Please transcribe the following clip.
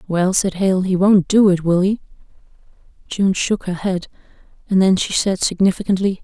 "Well," said Hale, "he won't do it, will he?" June shook her head, and then she said significantly,